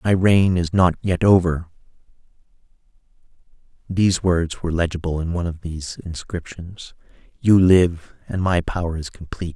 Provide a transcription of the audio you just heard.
My reign is not yet over. These words were legible in one of these inscriptions. You live, and my power is complete.